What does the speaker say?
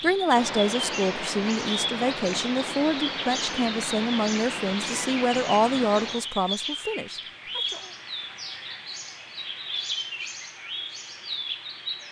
During the last days of school preceding the Easter vacation, the four did much canvassing among their friends to see whether all the articles promised were finished.